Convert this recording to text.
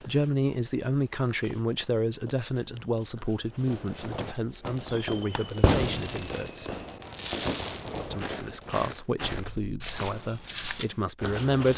Germany is the only country in which there is a definite and well-supported movement for the defence and social rehabilitation of inverts. Estimate for this class, which includes, however, it must be remembered,